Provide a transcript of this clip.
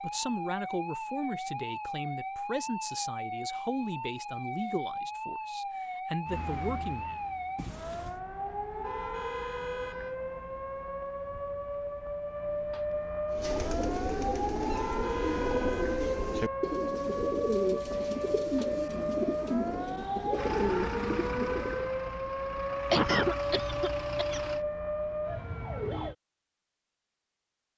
But some radical reformers today claim that present society is wholly based on legalized force, and that the working man